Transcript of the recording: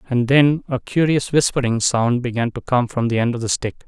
and then a curious whispering sound began to come from the end of the stick.